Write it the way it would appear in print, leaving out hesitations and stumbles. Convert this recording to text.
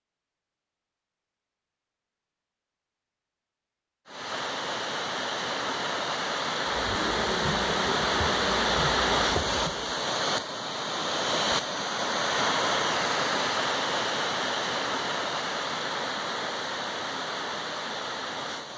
(no speech)